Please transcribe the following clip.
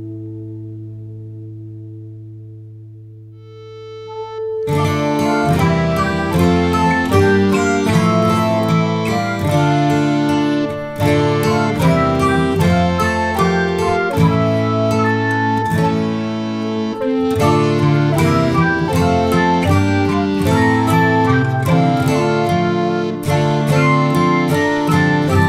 (no speech)